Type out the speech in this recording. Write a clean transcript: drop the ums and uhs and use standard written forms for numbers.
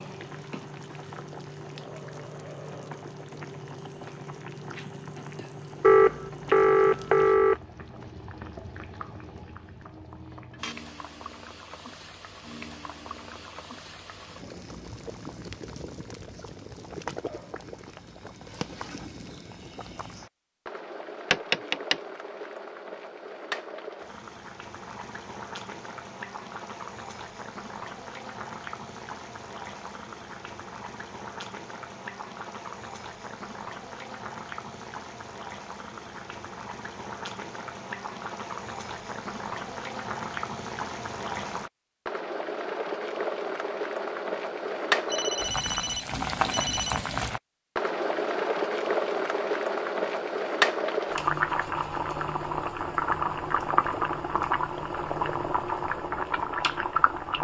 (no speech)